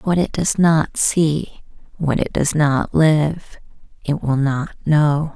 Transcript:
What it does not see, what it does not live, it will not know.